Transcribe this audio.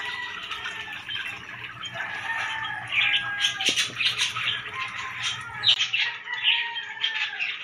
(no speech)